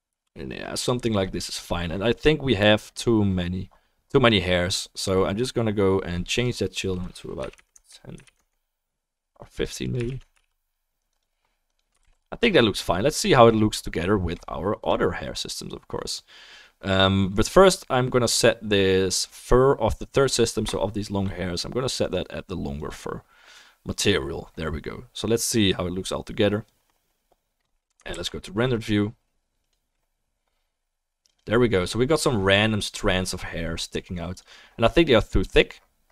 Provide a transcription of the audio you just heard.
And yeah, something like this is fine. And I think we have too many hairs. So I'm just gonna go and change that children to about 10 or 15 maybe. I think that looks fine. Let's see how it looks together with our other hair systems, of course. But first I'm gonna set this fur of the third system, so of these long hairs, I'm gonna set that at the longer fur material. There we go. So let's see how it looks all together. And let's go to rendered view. There we go. So we got some random strands of hair sticking out. And I think they are too thick.